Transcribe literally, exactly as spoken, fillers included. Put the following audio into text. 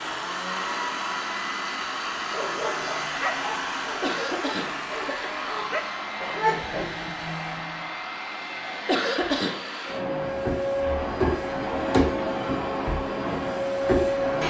(no speech)